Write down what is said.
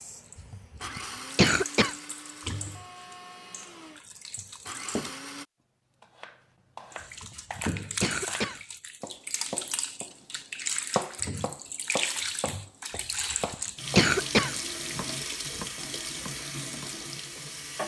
(no speech)